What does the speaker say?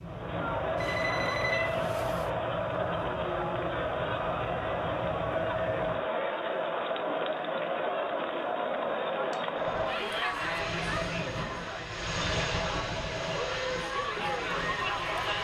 (no speech)